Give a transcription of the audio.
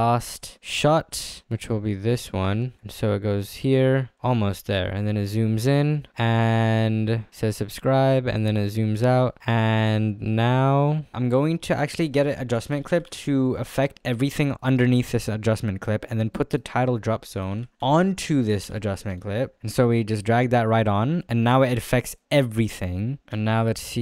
last shot, which will be this one. So it goes here, almost there, and then it zooms in and says subscribe, and then it zooms out. And now I'm going to actually get an adjustment clip to affect everything underneath this adjustment clip, and then put the title drop zone onto this adjustment clip. And so we just drag that right on, and now it affects everything. And now let's see